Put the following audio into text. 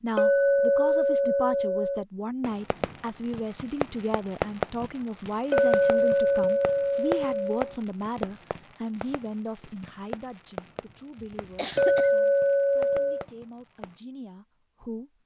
Now, the cause of his departure was that one night, as we were sitting together and talking of wives and children to come, we had words on the matter, and he went off in high dudgeon, the true believer, and presently came out a Genia who,